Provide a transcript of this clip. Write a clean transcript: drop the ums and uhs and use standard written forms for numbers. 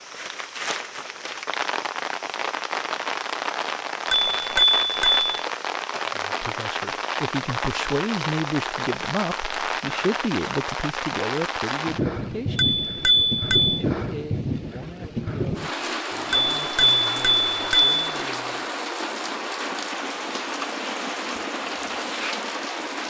If he can persuade his neighbors to give them up, he should be able to piece together a pretty good reputation again. One after the other,